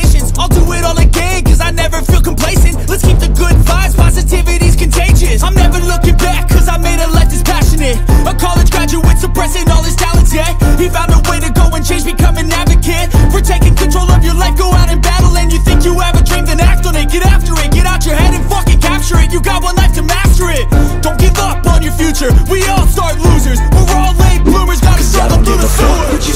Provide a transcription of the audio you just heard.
I'll do it all again, cause I never feel complacent. Let's keep the good vibes, positivity's contagious. I'm never looking back, cause I made a life that's passionate. A college graduate suppressing all his talents, yeah. He found a way to go and change, become an advocate for taking control of your life, go out and battle. And you think you have a dream, then act on it. Get after it, get out your head and fucking capture it. You got one life to master it. Don't give up on your future, we all start losers. We're all late bloomers, gotta struggle through the sewers.